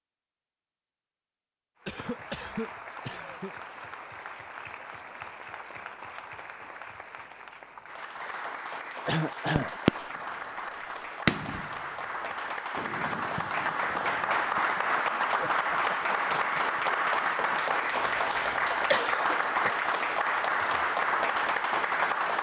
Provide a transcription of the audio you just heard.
(no speech)